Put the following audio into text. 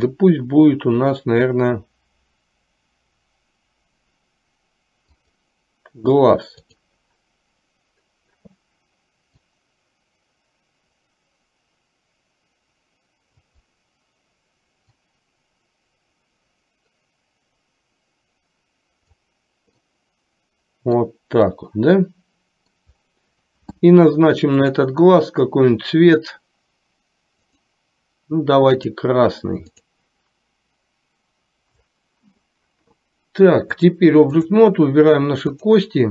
Да пусть будет у нас, наверное, глаз. Вот так вот, да? И назначим на этот глаз какой-нибудь цвет. Ну, давайте красный. Так, теперь Object Mode, выбираем наши кости.